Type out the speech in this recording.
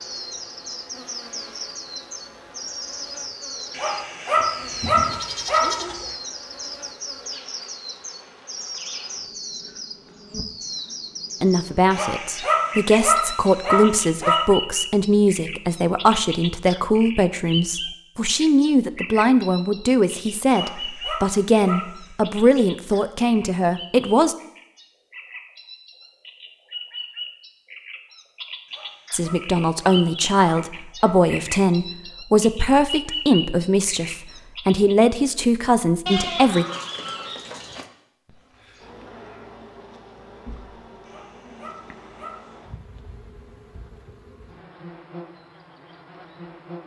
Enough about it. The guests caught glimpses of books and music as they were ushered into their cool bedrooms. For she knew that the blind one would do as he said. But again, a brilliant thought came to her. It was Mrs. MacDonald's only child, a boy of 10, was a perfect imp of mischief, and he led his two cousins into everything.